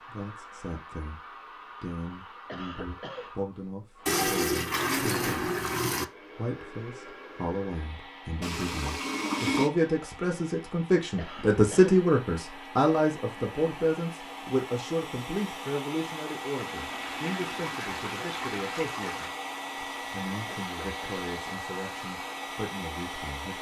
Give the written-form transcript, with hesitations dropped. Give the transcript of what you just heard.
27 Dan Lieber Bogdanov, white-faced, hollow-eyed, and ambiguous. The Soviet expresses its conviction that the city workers, allies of the poor peasants, would assure complete revolutionary order, indispensable to the victory of socialism. Announcing the victorious insurrection, but no weekly